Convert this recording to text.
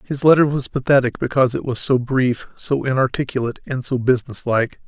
His letter was pathetic because it was so brief, so inarticulate, and so businesslike.